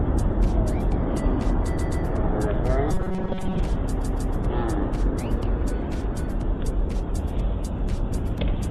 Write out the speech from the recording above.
(no speech)